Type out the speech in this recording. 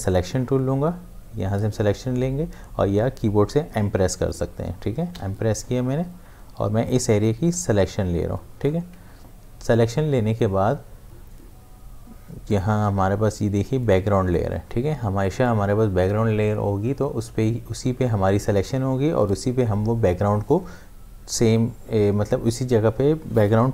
Selection tool लूँगा, यहाँ से हम सिलेक्शन लेंगे और या कीबोर्ड से एम प्रेस कर सकते हैं। ठीक है, एम प्रेस किया मैंने और मैं इस एरिया की सिलेक्शन ले रहा हूँ। ठीक है, सिलेक्शन लेने के बाद यहाँ हमारे पास ये देखिए बैकग्राउंड लेयर है। ठीक है, हमेशा हमारे पास बैकग्राउंड लेयर होगी तो उसी पे हमारी सिलेक्शन होगी और उसी पे हम वो बैकग्राउंड को सेम मतलब उसी जगह पे बैकग्राउंड